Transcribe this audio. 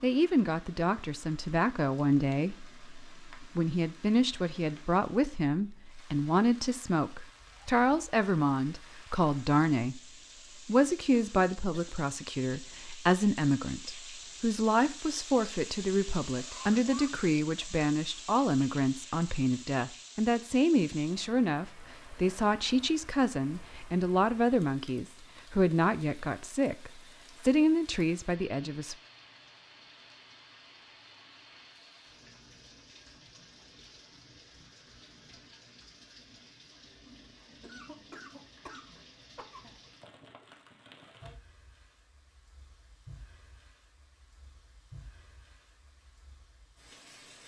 They even got the doctor some tobacco one day, when he had finished what he had brought with him and wanted to smoke. Charles Evrémonde, called Darnay, was accused by the public prosecutor as an emigrant, whose life was forfeit to the Republic under the decree which banished all emigrants on pain of death. And that same evening, sure enough, they saw Chi-Chi's cousin and a lot of other monkeys, who had not yet got sick, sitting in the trees by the edge of a swamp.